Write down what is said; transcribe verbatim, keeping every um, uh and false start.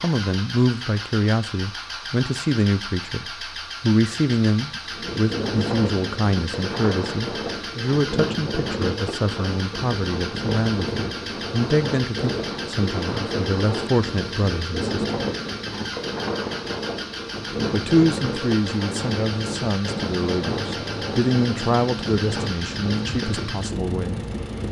Some of them, moved by curiosity, went to see the new creature, who, receiving them with his usual kindness and courtesy, drew a touching picture of the suffering and poverty that surrounded them, and begged them to think sometimes of their less fortunate brothers and sisters. For twos and threes he would send out his sons to their labors, bidding them travel to their destination in the cheapest possible way.